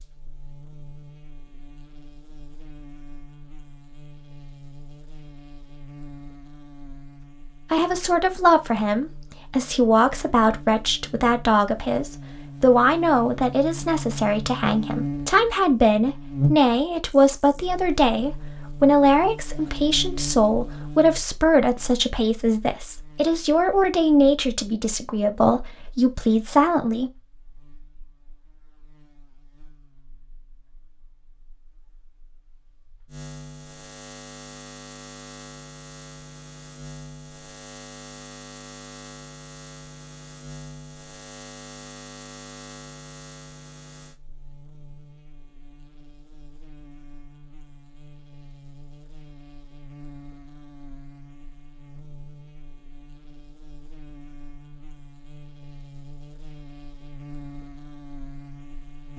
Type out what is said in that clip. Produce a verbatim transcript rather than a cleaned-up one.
I have a sort of love for him, as he walks about wretched with that dog of his, though I know that it is necessary to hang him. Time had been, nay, it was but the other day, when Alaric's impatient soul would have spurred at such a pace as this. It is your ordained nature to be disagreeable. You plead silently.